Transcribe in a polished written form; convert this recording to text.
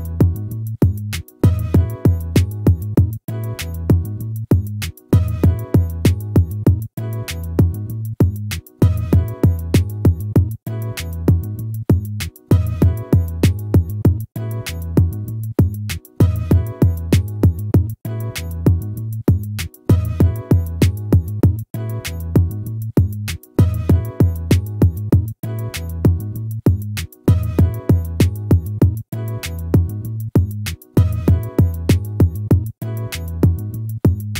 (no speech)